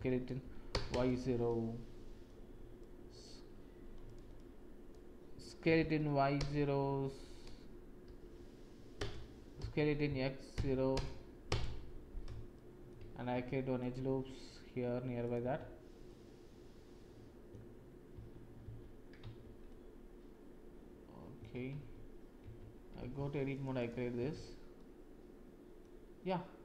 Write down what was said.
skeleton Y0, skeleton Y0, skeleton X0, and I create one edge loops here nearby that. Okay, I go to edit mode, I create this. Yeah,